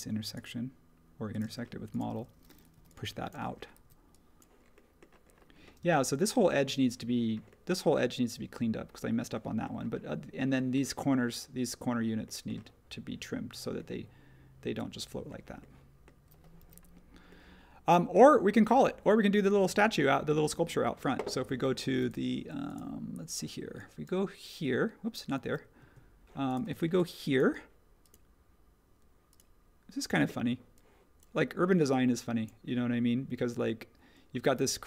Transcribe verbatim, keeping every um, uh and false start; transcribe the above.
intersection or intersect it with model. Push that out. Yeah, so this whole edge needs to be this whole edge needs to be cleaned up because I messed up on that one. But uh, and then these corners, these corner units need to be trimmed so that they they don't just float like that. Um, or we can call it, or we can do the little statue out, the little sculpture out front. So if we go to the, um, let's see here, if we go here, whoops, not there. Um, if we go here, this is kind of funny. Like urban design is funny, you know what I mean? Because like you've got this